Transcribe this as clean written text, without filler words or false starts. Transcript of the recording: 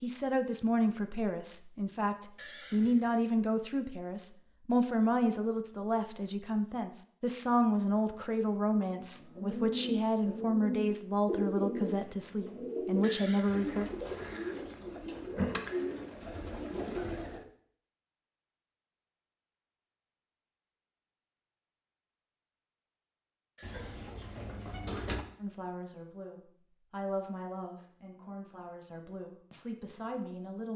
He set out this morning for Paris. In fact, we need not even go through Paris. Montfermeil is a little to the left as you come thence." This song was an old cradle romance, with which she had in former days lulled her little Cosette to sleep, and which had never recurred. Cornflowers are blue. I love my love, and cornflowers are blue. Sleep beside me in a little